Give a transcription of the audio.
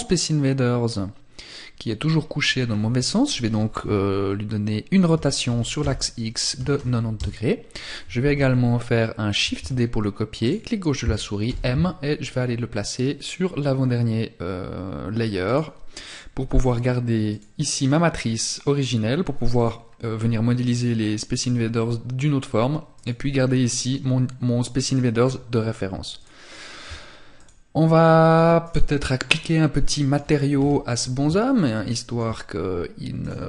Space Invaders qui est toujours couché dans le mauvais sens. Je vais donc lui donner une rotation sur l'axe X de 90 degrés. Je vais également faire un Shift D pour le copier, clic gauche de la souris, M, et je vais aller le placer sur l'avant-dernier layer pour pouvoir garder ici ma matrice originelle, pour pouvoir venir modéliser les Space Invaders d'une autre forme, et puis garder ici mon Space Invaders de référence. On va peut-être appliquer un petit matériau à ce bonhomme, histoire qu'il ne